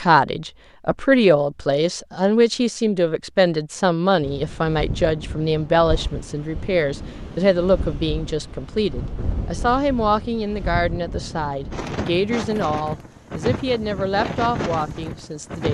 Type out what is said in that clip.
cottage, a pretty old place, on which he seemed to have expended some money, if I might judge from the embellishments and repairs that had the look of being just completed. I saw him walking in the garden at the side, gaiters and all, as if he had never left off walking since the day